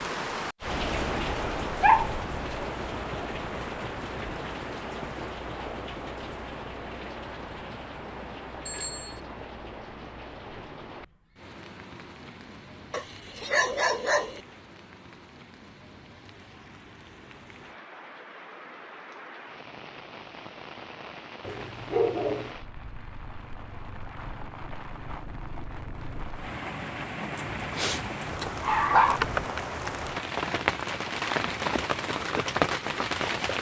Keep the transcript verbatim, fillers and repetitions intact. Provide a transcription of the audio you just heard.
(no speech)